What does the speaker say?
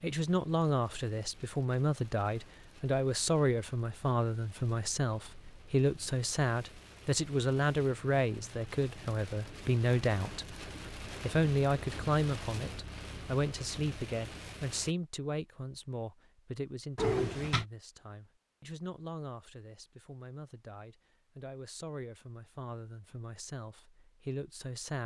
It was not long after this before my mother died, and I was sorrier for my father than for myself. He looked so sad that it was a ladder of rays. There could, however, be no doubt. If only I could climb upon it. I went to sleep again, and seemed to wake once more, but it was into a dream this time. It was not long after this before my mother died, and I was sorrier for my father than for myself. He looked so sad.